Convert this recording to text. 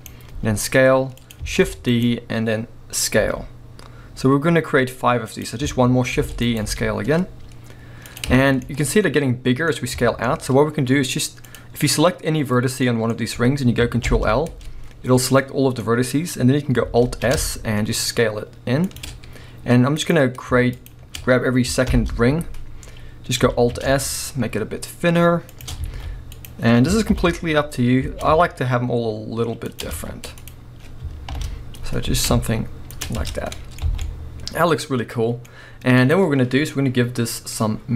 then scale, Shift D, and then scale. So we're going to create 5 of these. So just one more, Shift D and scale again. And you can see they're getting bigger as we scale out. So what we can do is just, if you select any vertice on one of these rings and you go Control L, it'll select all of the vertices, and then you can go Alt S and just scale it in. And I'm just going to grab every second ring, just go Alt S, make it a bit thinner. And this is completely up to you. I like to have them all a little bit different. So just something like that. That looks really cool. And then what we're going to do is we're going to give this some